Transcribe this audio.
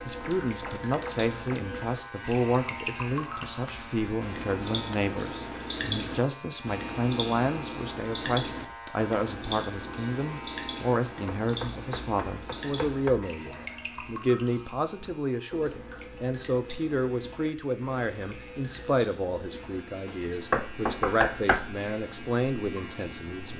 His prudence could not safely entrust the bulwark of Italy to such feeble and turbulent neighbors; and his justice might claim the lands which they oppressed, either as a part of his kingdom, or as the inheritance of his father, who was a real millionaire, McGivney positively assured him, and so Peter was free to admire him in spite of all his freak ideas, which the rat faced man explained with intense amusement.